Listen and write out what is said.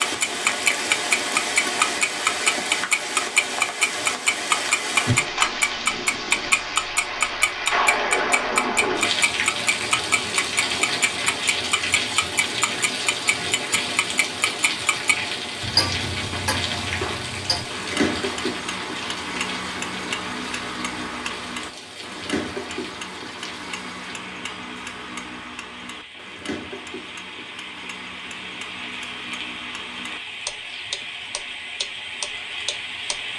(no speech)